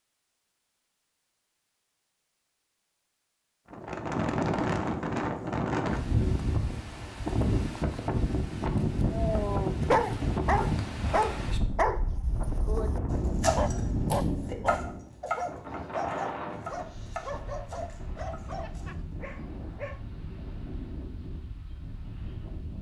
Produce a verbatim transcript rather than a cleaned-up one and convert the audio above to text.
(no speech)